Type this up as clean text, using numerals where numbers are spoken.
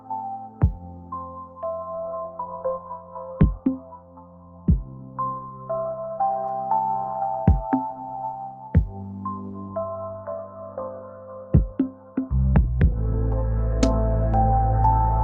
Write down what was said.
(no speech)